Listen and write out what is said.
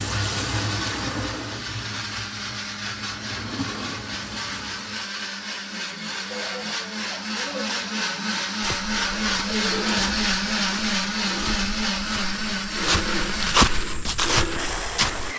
(no speech)